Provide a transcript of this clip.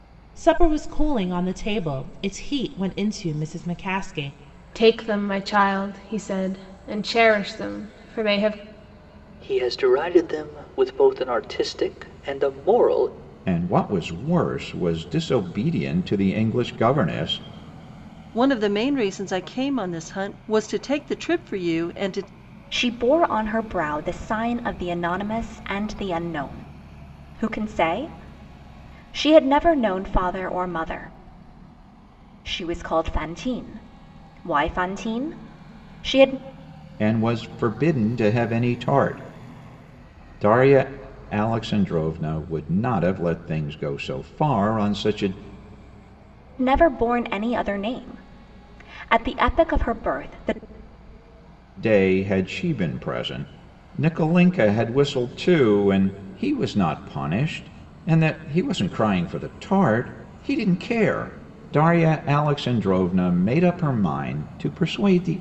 Supper was cooling on the table. Its heat went into Mrs. McCaskey. "Take them, my child," he said, "and cherish them, for they have..." He has derided them with both an artistic and a moral... And what was worse, was disobedient to the English governess. "One of the main reasons I came on this hunt was to take the trip for you and to..." She bore on her brow the sign of the anonymous and the unknown. Who can say? She had never known father or mother. She was called Fantine. Why Fantine? She had... And was forbidden to have any tart. Darya Alexandrovna would not have let things go so far on such a... Never borne any other name. At the epoch of her birth, the day had she been present, Nikolinka had whistled too, and he was not punished, and that he wasn't crying for the tart. He didn't care. Darya Alexandrovna made up her mind to persuade the